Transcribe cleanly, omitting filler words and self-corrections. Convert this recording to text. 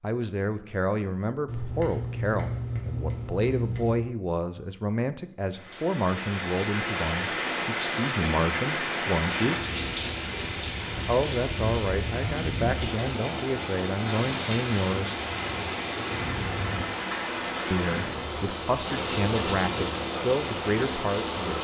I was there with Carol, you remember? Poor old Carol. What a blade of a boy he was, as romantic as 4 Martians rolled into one. Excuse me, Martian, won't you? Oh, that's all right. I got it back again. Don't be afraid. I'm going to claim yours. Here, with custard-candle brackets filled the greater part of the